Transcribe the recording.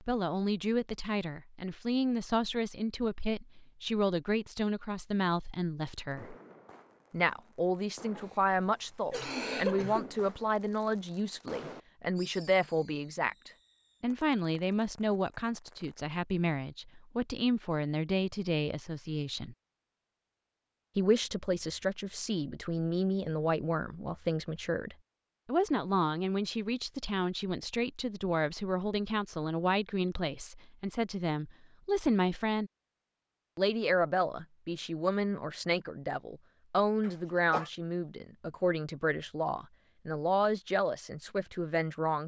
Bella only drew it the tighter, and flinging the sorceress into a pit, she rolled a great stone across the mouth and left her. Now, all these things require much thought, and we want to apply the knowledge usefully, and we should therefore be exact. And finally, they must know what constitutes a happy marriage, what to aim for in their day-to-day association. He wished to place a stretch of sea between Mimi and the White Worm while things matured. It was not long, and when she reached the town she went straight to the dwarves who were holding council in a wide green place, and said to them, "Listen, my friend. Lady Arabella, be she woman or snake or devil, owned the ground she moved in, according to British law, and the law is jealous and swift to avenge wrongs